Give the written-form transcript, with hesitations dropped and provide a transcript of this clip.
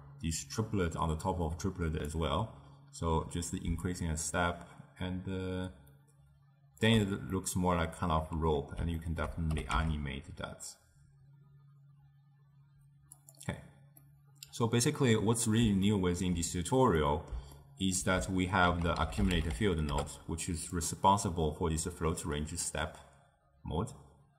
this triplet on the top of triplet as well. So just increasing a step, and then it looks more like kind of rope, and you can definitely animate that. Okay, so basically what's really new within this tutorial is that we have the accumulator field node, which is responsible for this float range step mode.